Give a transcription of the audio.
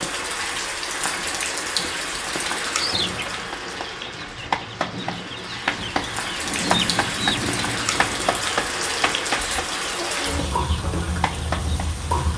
(no speech)